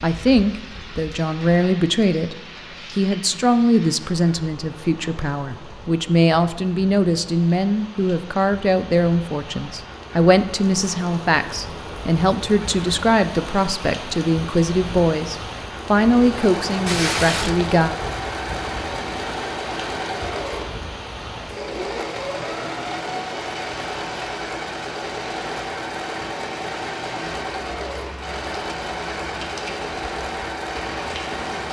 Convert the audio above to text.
I think, though John rarely betrayed it, he had strongly this presentiment of future power, which may often be noticed in men who have carved out their own fortunes. I went to Mrs. Halifax and helped her to describe the prospect to the inquisitive boys, finally coaxing the refractory Guy.